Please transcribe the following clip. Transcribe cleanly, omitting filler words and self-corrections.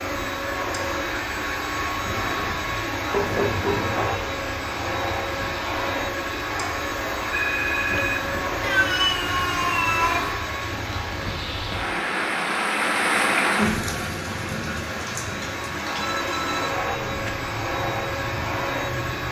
(no speech)